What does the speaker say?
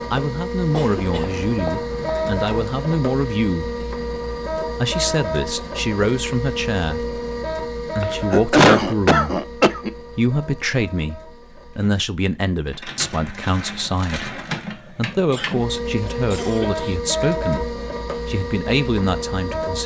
I will have no more of your Julie, and I will have no more of you." As she said this, she rose from her chair, and she walked about the room. "You have betrayed me, and there shall be an end of it," sighed the Count's sire. And though, of course, she had heard all that he had spoken, she had been able in that time to consider